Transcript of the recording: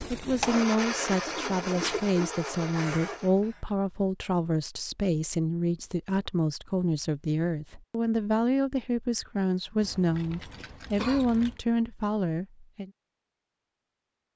It was in no such troublous phase that surrounded all-powerful traversed space and reached the utmost corners of the earth. When the value of the Herpes crowns was known, everyone turned fowler, and